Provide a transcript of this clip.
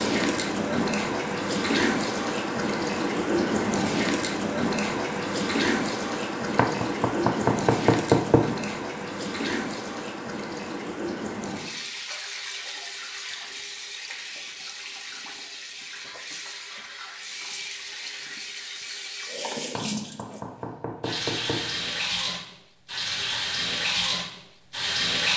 (no speech)